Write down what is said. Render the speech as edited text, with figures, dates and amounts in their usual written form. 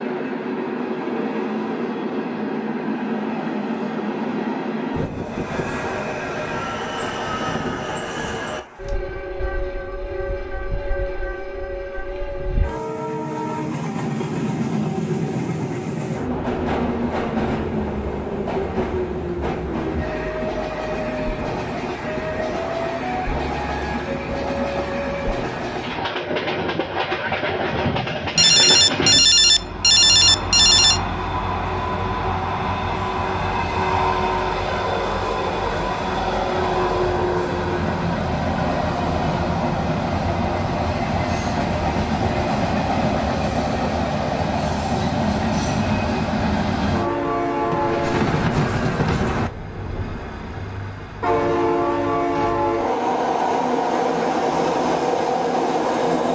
(no speech)